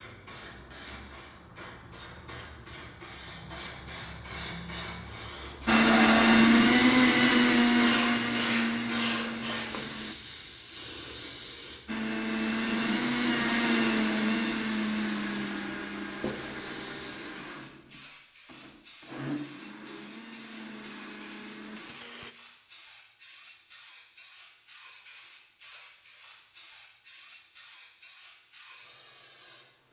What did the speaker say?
(no speech)